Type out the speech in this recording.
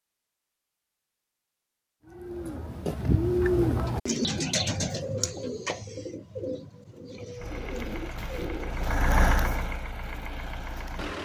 (no speech)